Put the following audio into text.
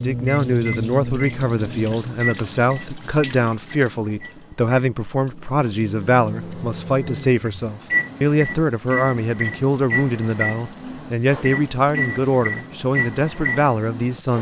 Dick now knew that the North would recover the field, and that the South, cut down fearfully, though having performed prodigies of valor, must fight to save herself. Nearly a third of her army had been killed or wounded in the battle, and yet they retired in good order, showing the desperate valor of these sons